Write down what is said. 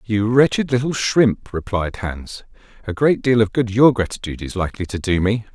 "You wretched little shrimp," replied Hans. "A great deal of good your gratitude is likely to do me."